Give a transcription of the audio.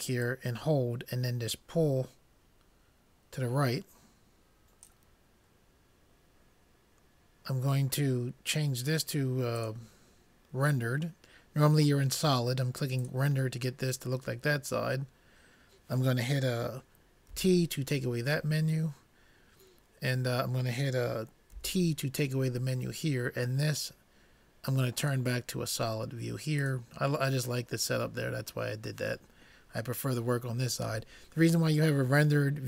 back here and hold, and then just pull to the right. I'm going to change this to rendered. Normally you're in solid. I'm clicking render to get this to look like that side. I'm going to hit a T to take away that menu. And I'm going to hit a T to take away the menu here. And this, I'm going to turn back to a solid view here. I just like the setup there. That's why I did that. I prefer to work on this side. The reason why you have a rendered